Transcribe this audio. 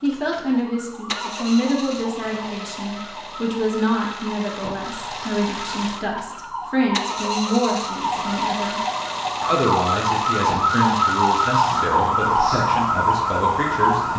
He felt under his feet a formidable disaggregation, which was not, nevertheless, a reduction of dust. France grew more fierce than ever. Otherwise, if he has infringed the rules necessary for the protection of his fellow creatures,